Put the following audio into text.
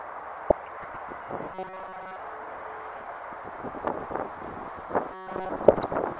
(no speech)